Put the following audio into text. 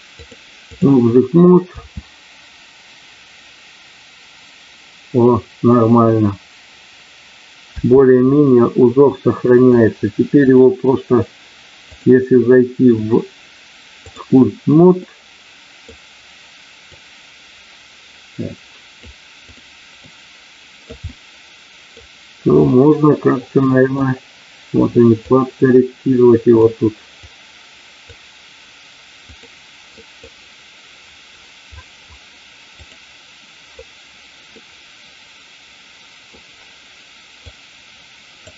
Exit mode. О, нормально. Более-менее узор сохраняется. Теперь его просто, если зайти в Sculpt мод, то можно как-то, наверное, вот они подкорректировать его тут.